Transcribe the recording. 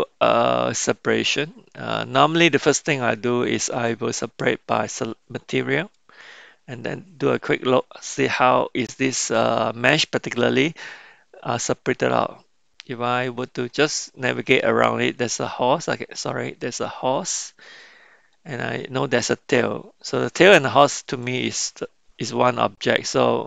separation. Normally, the first thing I do is I will separate by material and then do a quick look, see how is this mesh particularly separated out. If I were to just navigate around it, there's a horse. There's a horse, and I know there's a tail. So the tail and the horse to me is one object. So